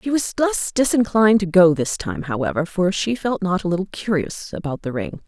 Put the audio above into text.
He was less disinclined to go this time, however, for she felt not a little curious about the ring.